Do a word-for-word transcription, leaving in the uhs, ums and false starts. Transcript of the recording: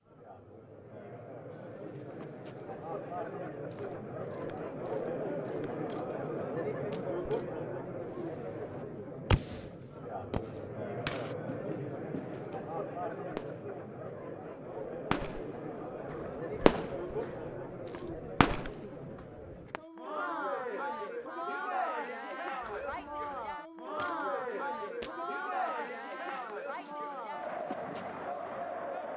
(no speech)